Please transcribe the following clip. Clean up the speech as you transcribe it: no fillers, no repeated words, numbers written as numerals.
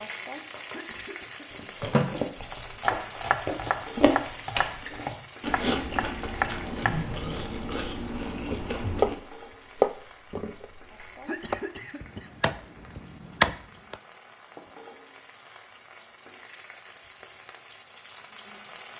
(no speech)